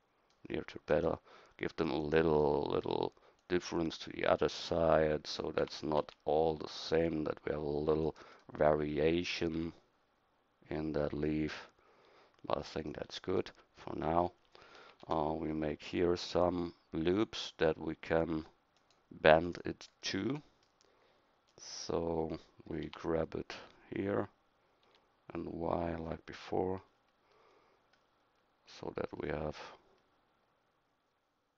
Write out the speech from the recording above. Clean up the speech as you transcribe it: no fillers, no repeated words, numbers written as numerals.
near to better. Give them a little difference to the other side, so that's not all the same, that we have a little variation in that leaf. But I think that's good for now. We make here some loops that we can bend it to. So we grab it here and Y like before, so that we have